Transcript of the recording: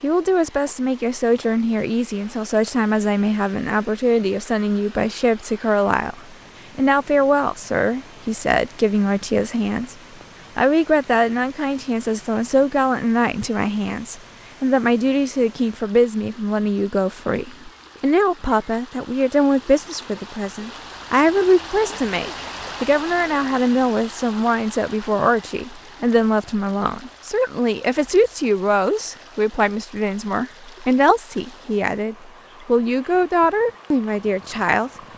He will do his best to make your sojourn here easy until such time as I may have an opportunity of sending you by ship to Carlisle. And now farewell, sir," he said, giving Lucia's hand. "I regret that an unkind chance has thrown so gallant a knight into my hands, and that my duty to the king forbids me from letting you go free." "And now, papa, that we are done with business for the present, I have a request to make." The governor now had a meal with some wine set before Archie, and then left him alone. "Certainly, if it suits you, Rose," replied Mr. Dinsmore. "And Elsie," he added, "will you go, daughter?" "My dear child,